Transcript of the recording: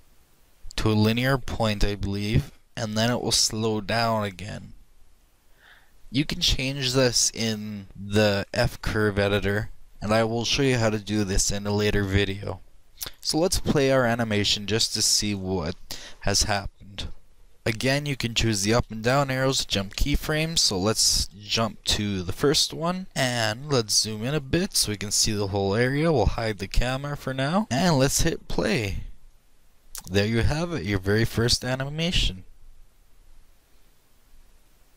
to a linear point, I believe, and then it will slow down again. You can change this in the F-curve editor, and I will show you how to do this in a later video. So let's play our animation just to see what has happened. Again, you can choose the up and down arrows to jump keyframes, so let's jump to the first one, and let's zoom in a bit so we can see the whole area. We'll hide the camera for now, and let's hit play. There you have it, your very first animation.